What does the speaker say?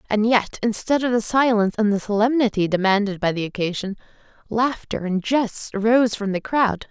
And yet, instead of the silence and the solemnity demanded by the occasion, laughter and jests arose from the crowd,